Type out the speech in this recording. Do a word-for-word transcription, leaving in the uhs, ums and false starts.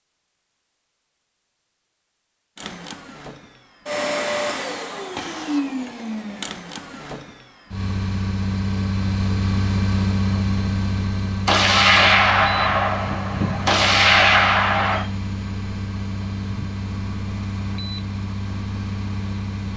(no speech)